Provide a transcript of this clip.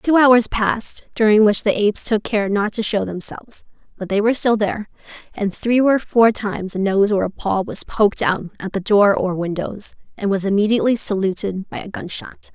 2 hours passed, during which the apes took care not to show themselves, but they were still there, and 3 or 4 times a nose or a paw was poked out at the door or windows, and was immediately saluted by a gunshot.